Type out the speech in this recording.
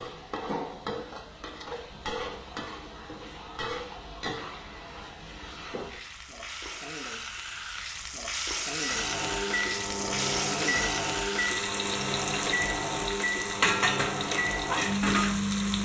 (no speech)